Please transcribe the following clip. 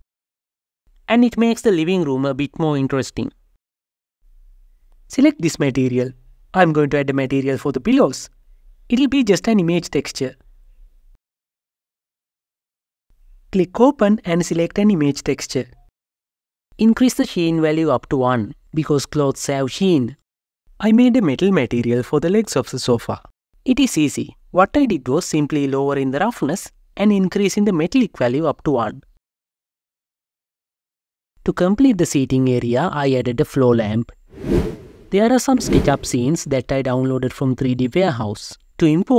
and it makes the living room a bit more interesting. Select this material. I'm going to add a material for the pillows. It'll be just an image texture. Click Open and select an image texture. Increase the sheen value up to 1 because clothes have sheen. I made a metal material for the legs of the sofa. It is easy. What I did was simply lowering the roughness and increasing the metallic value up to 1. To complete the seating area, I added a floor lamp. There are some SketchUp scenes that I downloaded from 3D Warehouse. To import